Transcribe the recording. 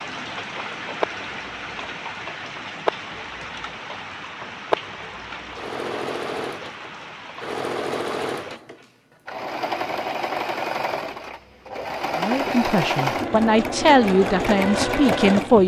Compression when I tell you that I am speaking for you.